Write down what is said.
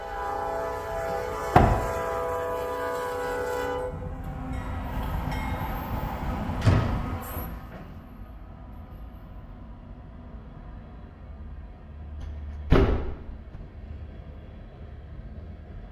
(no speech)